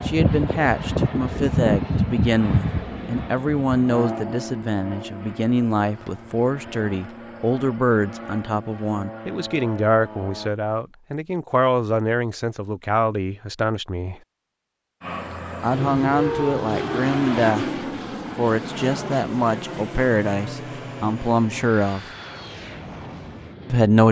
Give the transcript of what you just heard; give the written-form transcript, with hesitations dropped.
She had been hatched from a 5th egg to begin with, and everyone knows the disadvantage of beginning life with 4 sturdy, older birds on top of one. It was getting dark when we set out, and again Quarles' unerring sense of locality astonished me. I'd hung on to it like grim death, for it's just that much o' paradise I'm plumb sure of. Had no